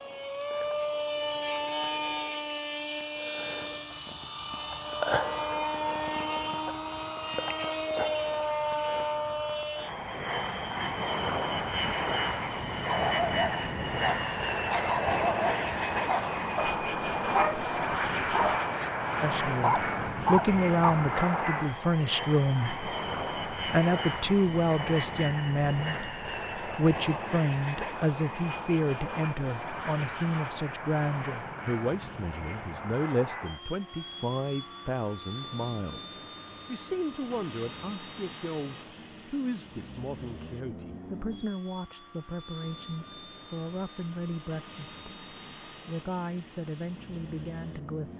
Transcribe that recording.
Casually, looking around the comfortably furnished room and at the two well-dressed young men which it framed, as if he feared to enter on a scene of such grandeur. Her waist measurement is no less than 25,000 miles. You seem to wonder and ask yourselves, who is this modern Quixote? The prisoner watched the preparations for a rough and ready breakfast with eyes that eventually began to glisten.